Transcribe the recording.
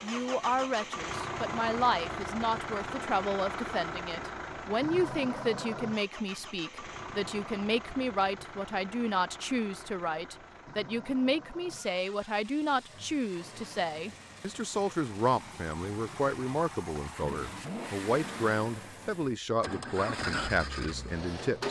You are wretches, but my life is not worth the trouble of defending it. When you think that you can make me speak, that you can make me write what I do not choose to write, that you can make me say what I do not choose to say. Mr. Salter's Romp family were quite remarkable in color. A white ground, heavily shot with black in patches and in tips.